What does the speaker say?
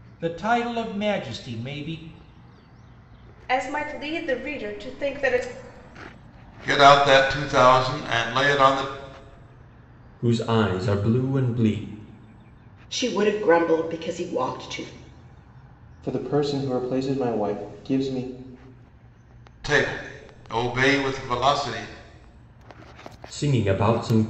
The title of majesty, maybe. As might lead the reader to think that it's... Get out that 2000 and lay it on the... Whose eyes are blue and bleak. She would have grumbled because he walked too. For the person who replaces my wife gives me... Take. Obey with velocity. Singing about some